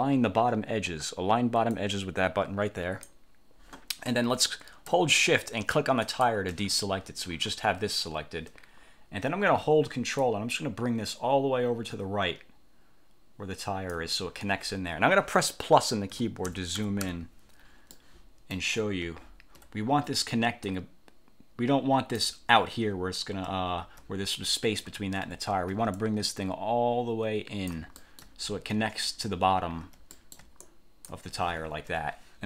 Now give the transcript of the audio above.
align the bottom edges. Align bottom edges with that button right there. And then let's hold Shift and click on the tire to deselect it, so we just have this selected. And then I'm going to hold Control, and I'm just going to bring this all the way over to the right where the tire is so it connects in there. And I'm going to press plus on the keyboard to zoom in and show you. We want this connecting. We don't want this out here where it's going to, where there's some space between that and the tire. We want to bring this thing all the way in so it connects to the bottom of the tire like that.